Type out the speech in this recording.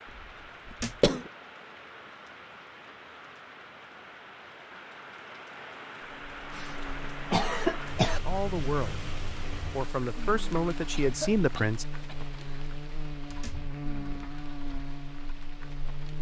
All the world, or from the first moment that she had seen the prince,